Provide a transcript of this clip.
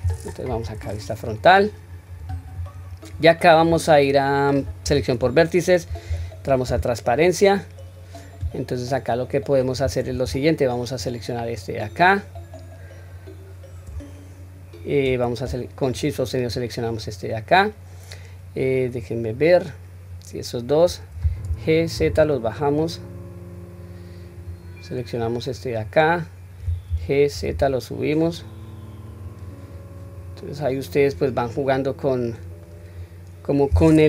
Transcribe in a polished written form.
Entonces vamos acá a vista frontal. Y acá vamos a ir a selección por vértices. Entramos a transparencia. Entonces acá lo que podemos hacer es lo siguiente. Vamos a seleccionar este de acá. Vamos a con Shift sostenido seleccionamos este de acá. Déjenme ver si esos dos G, Z los bajamos, seleccionamos este de acá, G, Z lo subimos. Entonces ahí ustedes pues van jugando con el